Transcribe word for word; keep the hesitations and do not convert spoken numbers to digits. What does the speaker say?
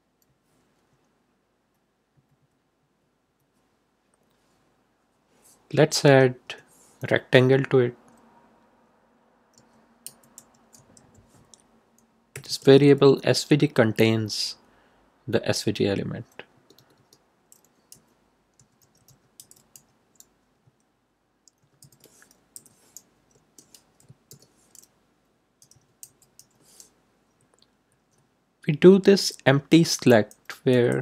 Let's add rectangle to it. This variable S V G contains the S V G element. We do this empty select where